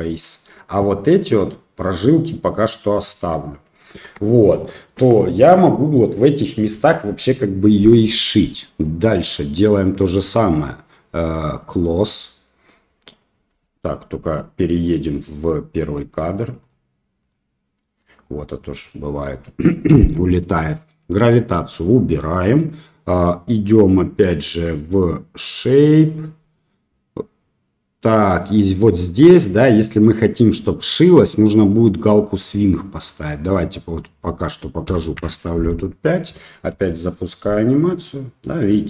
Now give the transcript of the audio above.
а вот эти вот прожилки пока что оставлю. Вот, то я могу вот в этих местах вообще как бы ее и сшить. Дальше делаем то же самое. Close. Так, только переедем в первый кадр. Вот, это тоже бывает, улетает. Гравитацию убираем. Идем опять же в Shape. Так, и вот здесь, да, если мы хотим, чтобы шилось, нужно будет галку Swing поставить. Давайте вот пока что покажу, поставлю тут 5. Опять запускаю анимацию. Да, видите.